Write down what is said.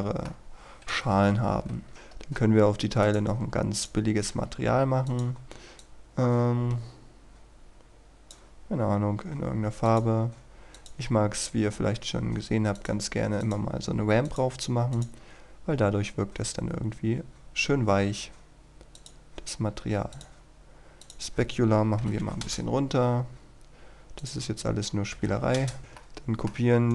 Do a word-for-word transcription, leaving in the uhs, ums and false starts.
Schalen haben. Dann können wir auf die Teile noch ein ganz billiges Material machen. Ähm, keine Ahnung, in irgendeiner Farbe. Ich mag es, wie ihr vielleicht schon gesehen habt, ganz gerne immer mal so eine Ramp drauf zu machen, weil dadurch wirkt es dann irgendwie schön weich, das Material. Specular machen wir mal ein bisschen runter. Das ist jetzt alles nur Spielerei. Dann kopieren